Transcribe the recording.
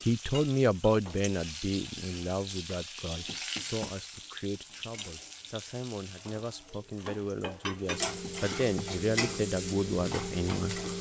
He told me about Bernard being in love with that girl so as to create trouble. Sir Simon had never spoken very well of Julius, but then he rarely said a good word of anyone.